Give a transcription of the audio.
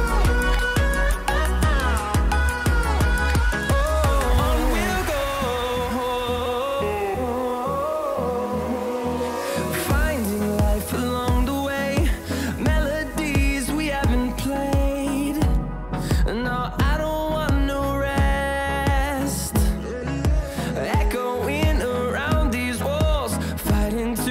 (no speech)